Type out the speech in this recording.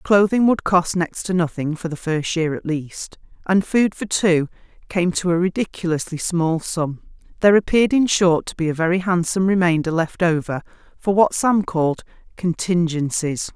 Clothing would cost next to nothing for the first year at least, and food for 2 came to a ridiculously small sum. There appeared in short to be a very handsome remainder left over for what Sam called contingencies.